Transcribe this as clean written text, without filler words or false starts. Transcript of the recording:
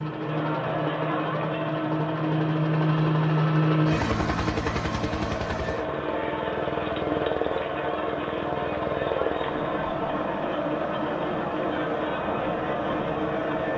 (no speech)